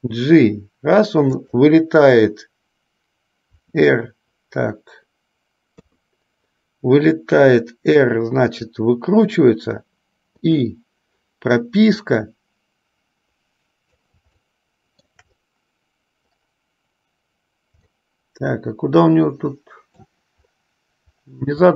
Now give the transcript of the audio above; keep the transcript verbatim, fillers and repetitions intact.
G. Раз он вылетает R, так, вылетает R, значит выкручивается, и прописка так, а куда у него тут не задано?